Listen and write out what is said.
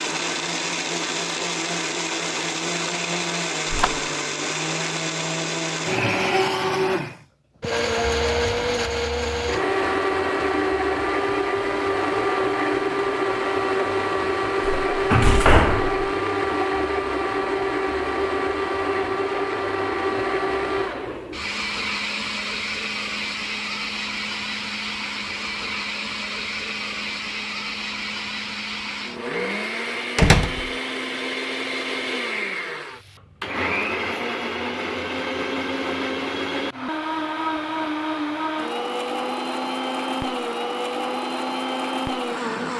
(no speech)